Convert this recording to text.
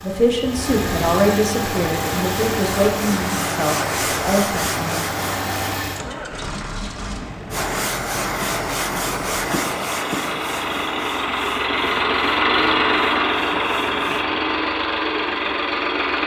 The fish and soup had already disappeared, and the Duke was waking himself eloquently.